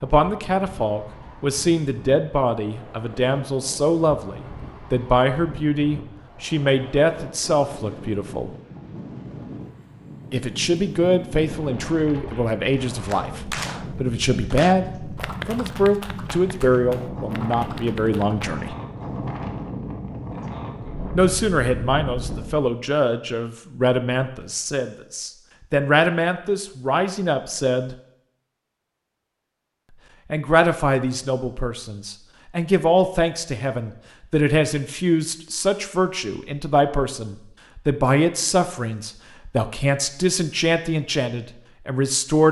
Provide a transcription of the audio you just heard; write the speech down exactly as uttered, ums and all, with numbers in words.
Upon the catafalque was seen the dead body of a damsel so lovely that by her beauty she made death itself look beautiful. If it should be good, faithful, and true, it will have ages of life. But if it should be bad, from its birth to its burial will not be a very long journey. No sooner had Minos, the fellow judge of Rhadamanthus, said this, than Rhadamanthus, rising up, said, "And gratify these noble persons, and give all thanks to heaven that it has infused such virtue into thy person, that by its sufferings thou canst disenchant the enchanted, and restore